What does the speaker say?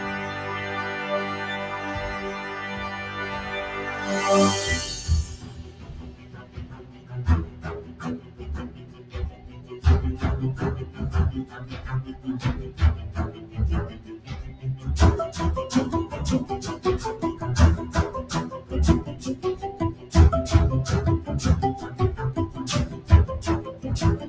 (no speech)